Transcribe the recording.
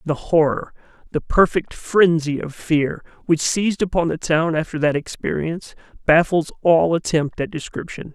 the horror, the perfect frenzy of fear which seized upon the town after that experience baffles all attempt at description.